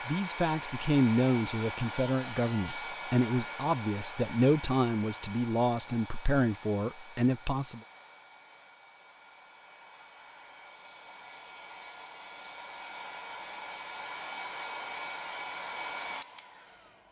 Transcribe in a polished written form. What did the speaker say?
These facts became known to the Confederate government, and it was obvious that no time was to be lost in preparing for, and if possible,